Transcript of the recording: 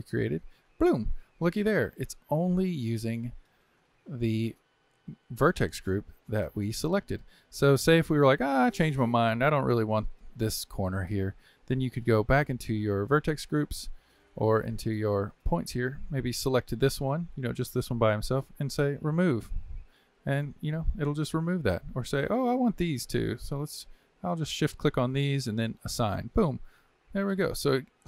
created. Boom! Looky there. It's only using the vertex group that we selected. So say if we were like, I changed my mind, I don't really want this corner here, then you could go back into your vertex groups or into your points here, maybe selected this one, just this one by himself, and say remove. And it'll just remove that. Or say, oh, I want these too. So I'll just shift click on these and then assign. Boom. There we go. So it